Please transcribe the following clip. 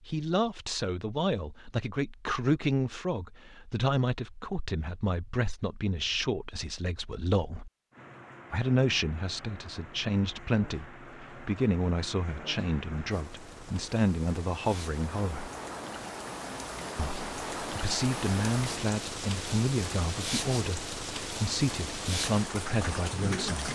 He laughed so the while, like a great croaking frog, that I might have caught him had my breath not been as short as his legs were long. I had a notion her status had changed plenty, beginning when I saw her chained and drugged, and standing under the hovering horror. I perceived a man clad in the familiar garb of the order, and seated in a clump of heather by the roadside.